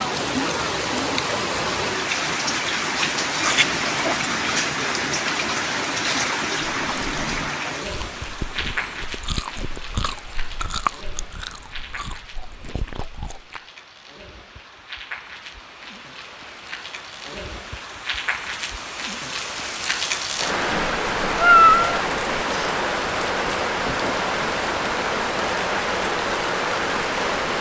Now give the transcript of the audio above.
(no speech)